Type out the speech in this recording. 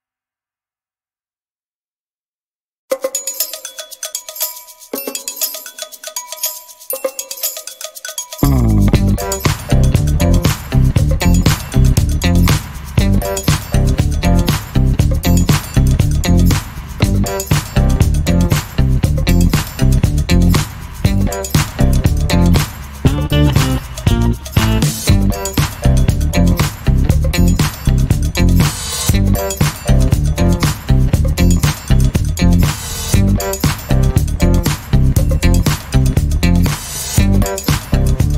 (no speech)